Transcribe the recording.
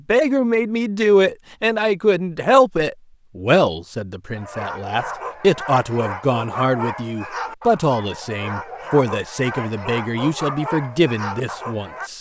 beggar made me do it, and I couldn't help it." "Well," said the prince at last, "it ought to have gone hard with you, but all the same, for the sake of the beggar you shall be forgiven this once."